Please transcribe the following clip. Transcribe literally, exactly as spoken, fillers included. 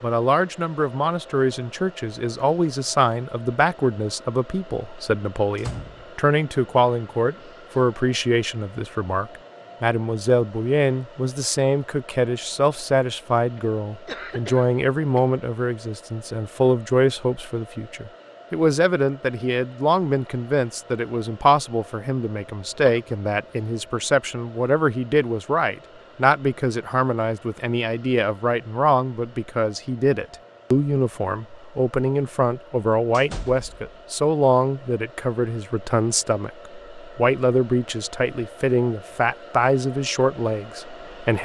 But a large number of monasteries and churches is always a sign of the backwardness of a people, said Napoleon. Turning to Caulaincourt for appreciation of this remark, Mademoiselle Bourienne was the same coquettish, self-satisfied girl, enjoying every moment of her existence and full of joyous hopes for the future. It was evident that he had long been convinced that it was impossible for him to make a mistake, and that, in his perception, whatever he did was right, not because it harmonized with any idea of right and wrong, but because he did it. Blue uniform, opening in front over a white waistcoat, so long that it covered his rotund stomach. White leather breeches tightly fitting the fat thighs of his short legs, and